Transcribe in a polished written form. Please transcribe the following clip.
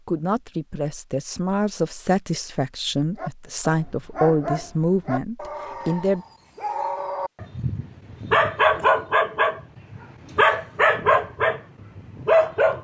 could not repress their smiles of satisfaction at the sight of all this movement in their